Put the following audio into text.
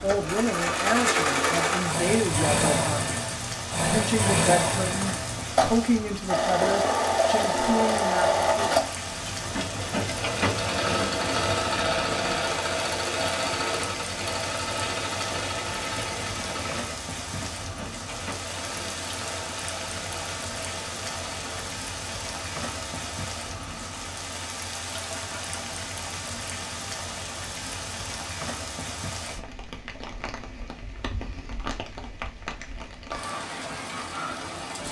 Old women in Africa have invaded Yakuza, pinching the bed curtain, poking into the cupboard, shampooing the mattresses.